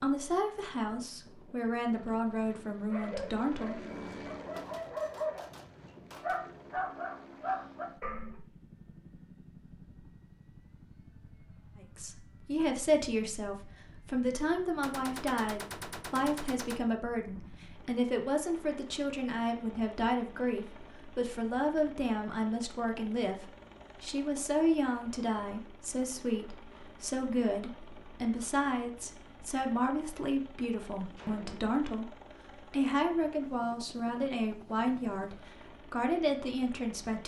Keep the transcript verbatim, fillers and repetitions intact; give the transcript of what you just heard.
On the side of the house, where ran the broad road from Rouen to Darntal, you have said to yourself, from the time that my wife died, life has become a burden, and if it wasn't for the children I would have died of grief, but for love of them I must work and live. She was so young to die, so sweet, so good, and besides, so marvelously beautiful. Went to Darntal. A high rugged wall surrounded a wide yard, guarded at the entrance by